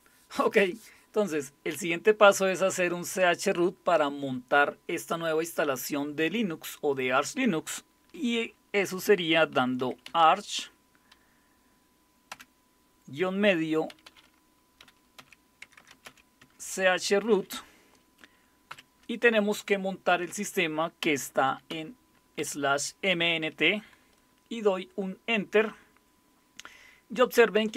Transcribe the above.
Ok, entonces el siguiente paso es hacer un chroot para montar esta nueva instalación de Linux o de Arch Linux, y eso sería dando arch-medio chroot, y tenemos que montar el sistema que está en /mnt y doy un enter, y observen que